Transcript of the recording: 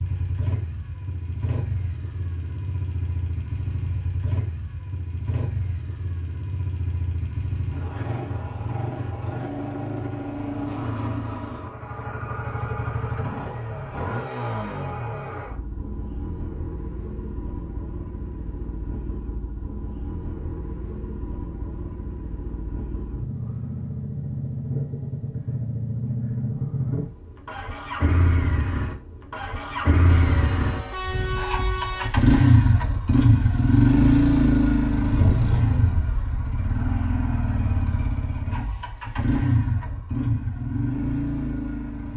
(no speech)